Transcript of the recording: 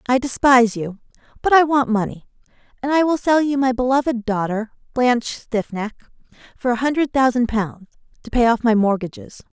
I despise you, but I want money, and I will sell you my beloved daughter, Blanche Stiffneck, for 100,000 pounds to pay off my mortgages.